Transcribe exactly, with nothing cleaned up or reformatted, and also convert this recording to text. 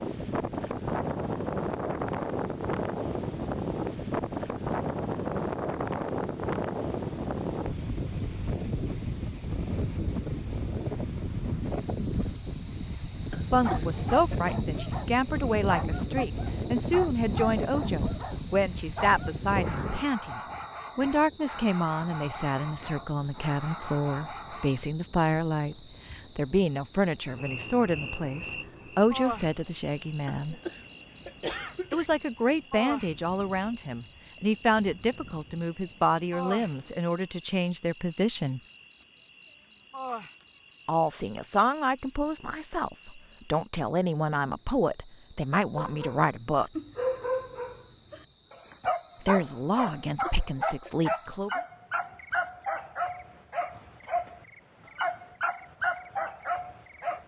Bunga was so frightened that she scampered away like a streak and soon had joined Ojo, when she sat beside him, panting. When darkness came on and they sat in a circle on the cabin floor, facing the firelight, there being no furniture of any sort in the place, Ojo said to the Shaggy Man, it was like a great bandage all around him, and he found it difficult to move his body or limbs in order to change their position. I'll sing a song I composed myself. Don't tell anyone I'm a poet. They might want me to write a book. There's a law against picking six-leaf clover.